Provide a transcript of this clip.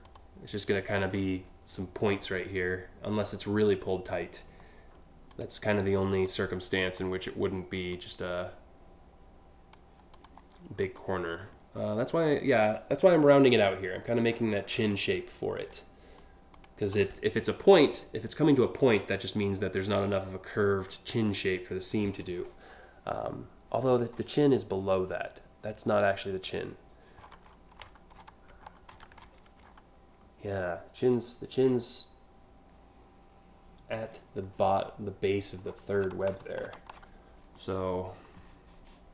It's just gonna kind of be some points right here, unless it's really pulled tight. That's kind of the only circumstance in which it wouldn't be just a big corner. That's why I'm rounding it out here. I'm kind of making that chin shape for it. Because if it's coming to a point, that just means that there's not enough of a curved chin shape for the seam to do. Although the chin is below that. That's not actually the chin. Yeah, the chin's at the base of the third web there. So